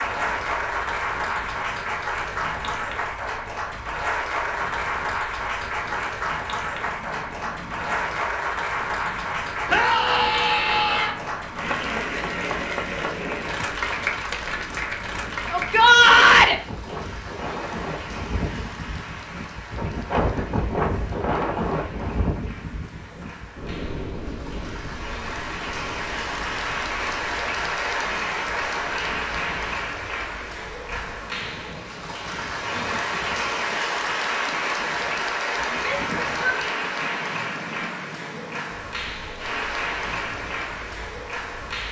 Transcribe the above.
(no speech)